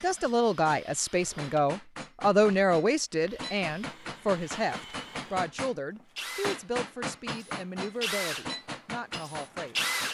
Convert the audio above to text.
Just a little guy as spacemen go, although narrow-waisted and, for his heft, broad-shouldered, he was built for speed and maneuverability, not to haul freight.